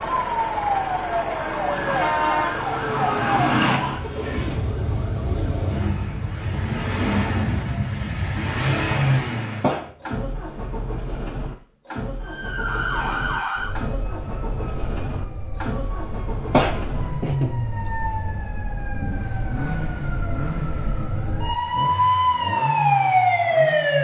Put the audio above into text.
(no speech)